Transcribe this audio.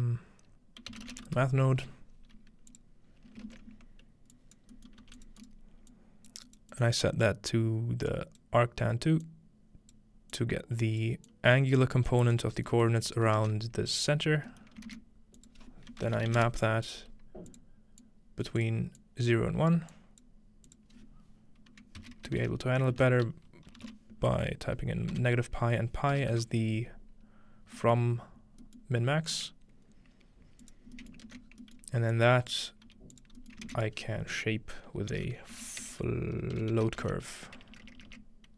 Math node. And I set that to the arctan2 to get the angular component of the coordinates around the center. Then I map that between 0 and 1 to be able to handle it better by typing in -pi and pi as the from min-max. And then that I can shape with a float curve.